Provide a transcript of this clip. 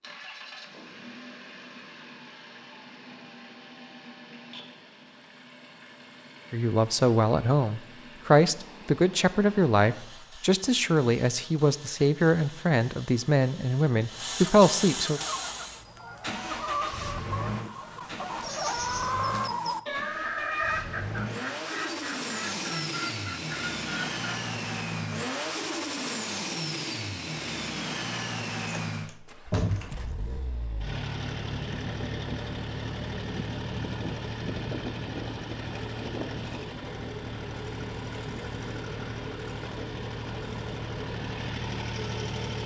For you love so well at home. Christ, the good shepherd of your life, just as surely as he was the Savior and friend of these men and women who fell asleep so...